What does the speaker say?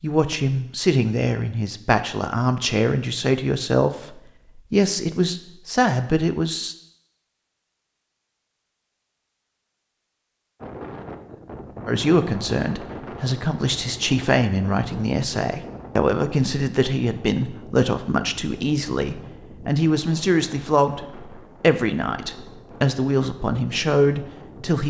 You watch him sitting there in his bachelor armchair and you say to yourself, yes, it was sad, but it was... As far as you are concerned, has accomplished his chief aim in writing the essay. However, considered that he had been let off much too easily, and he was mysteriously flogged every night, as the wheels upon him showed, till he